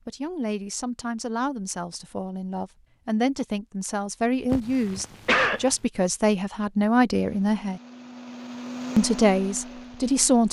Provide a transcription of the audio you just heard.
But young ladies sometimes allow themselves to fall in love, and then to think themselves very ill-used, just because they have had no idea in their head. In today's Did He Saunter